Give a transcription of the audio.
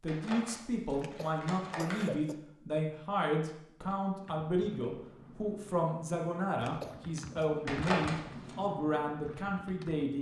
The Greeks people might not believe it, they hired Count Alberigo, who from Zagonara, his own domain, overran the country daily